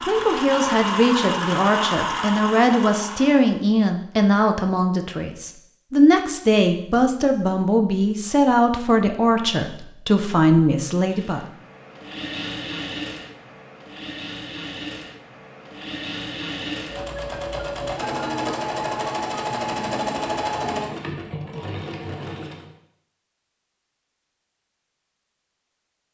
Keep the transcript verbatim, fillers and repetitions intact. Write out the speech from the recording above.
Twinkleheels had reached the orchard, and now Red was steering in and out among the trees. The next day Buster Bumblebee set out for the orchard to find Miss Ladybug.